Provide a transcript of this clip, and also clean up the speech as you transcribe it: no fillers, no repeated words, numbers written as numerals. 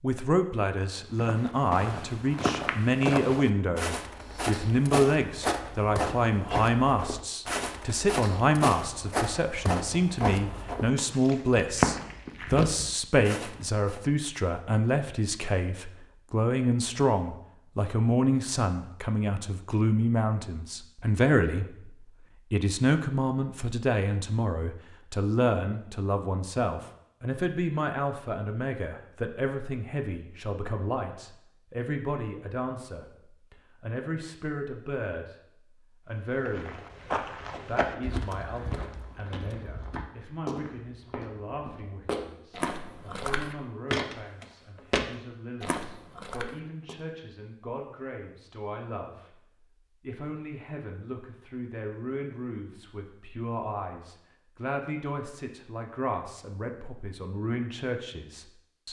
With rope ladders learn I to reach many a window. With nimble legs that I climb high masts. To sit on high masts of perception seemed to me no small bliss. Thus spake Zarathustra, and left his cave, glowing and strong, like a morning sun coming out of gloomy mountains. And verily, it is no commandment for today and tomorrow to learn to love oneself. And if it be my Alpha and Omega, that everything heavy shall become light, every body a dancer, and every spirit a bird, and verily, that is my Alpha and Omega. If my wickedness be a laughing wickedness, falling on road banks and hedges of lilies, or even churches and God graves do I love, if only heaven looketh through their ruined roofs with pure eyes, gladly do I sit like grass and red poppies on ruined churches,